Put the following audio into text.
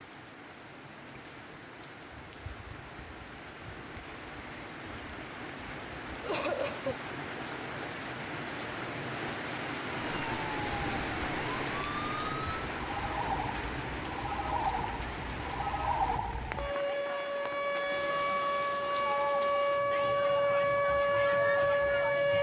(no speech)